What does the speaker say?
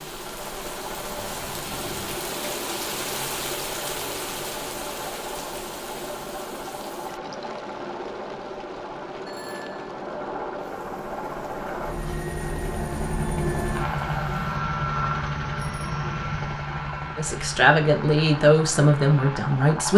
Extravagantly, though some of them were downright